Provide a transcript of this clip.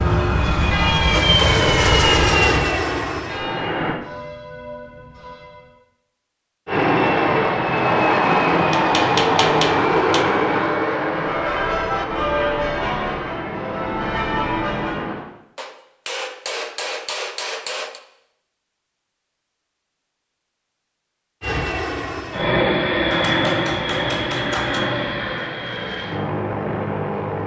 (no speech)